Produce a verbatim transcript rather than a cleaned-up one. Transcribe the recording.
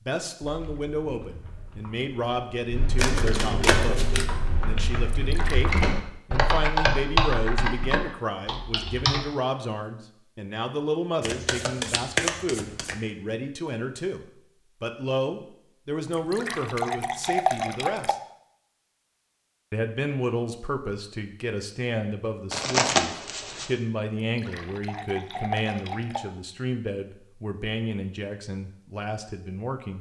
Bess flung the window open and made Rob get into their common boat. Then she lifted in Kate, and finally baby Rose, who began to cry, was given into Rob's arms, and now the little mother, taking the basket of food, made ready to enter too. But lo, there was no room for her with safety with the rest. It had been Woodall's purpose to get a stand above the sluices, hidden by the angle where he could command the reach of the stream bed where Banyan and Jackson last had been working,